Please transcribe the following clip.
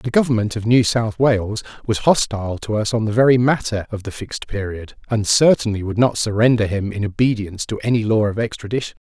The government of New South Wales was hostile to us on the very matter of the fixed period, and certainly would not surrender him in obedience to any law of extradition.